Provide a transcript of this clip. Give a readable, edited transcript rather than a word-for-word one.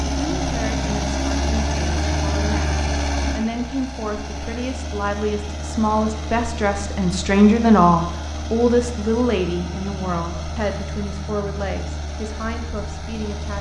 And then came forth the prettiest, liveliest, smallest, best dressed, and stranger than all, oldest little lady in the world, head between his forward legs, his hind hoofs beating a